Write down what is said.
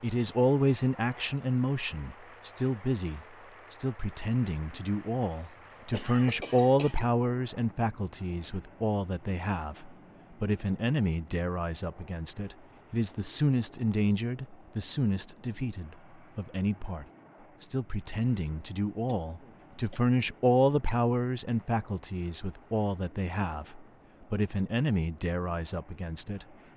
It is always in action and motion, still busy, still pretending to do all, to furnish all the powers and faculties with all that they have. But if an enemy dare rise up against it, it is the soonest endangered, the soonest defeated, of any part. Still pretending to do all, to furnish all the powers and faculties with all that they have. But if an enemy dare rise up against it,